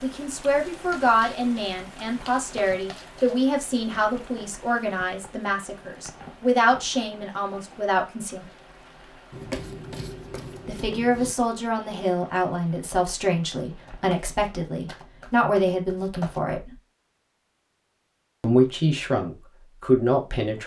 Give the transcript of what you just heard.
We can swear before God and man and posterity that we have seen how the police organized the massacres, without shame and almost without concealment. The figure of a soldier on the hill outlined itself strangely, unexpectedly, not where they had been looking for it. From which he shrunk, could not penetrate.